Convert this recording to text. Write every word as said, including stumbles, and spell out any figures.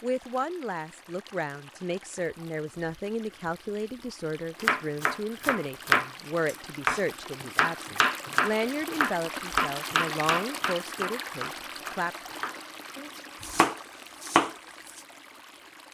With one last look round to make certain there was nothing in the calculated disorder of his room to incriminate him, were it to be searched in his absence, Lanyard enveloped himself in a long, full-skirted coat, clapped